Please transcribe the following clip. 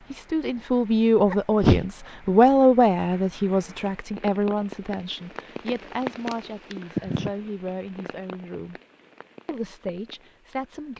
He stood in full view of the audience, well aware that he was attracting everyone's attention, yet as much at ease as though he were in his own room. On the stage sat some